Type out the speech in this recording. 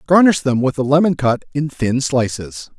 Garnish them with a lemon cut in thin slices.